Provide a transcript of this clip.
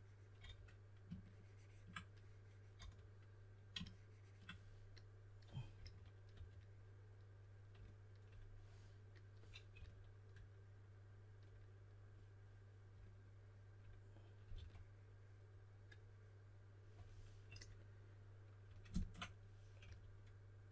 (no speech)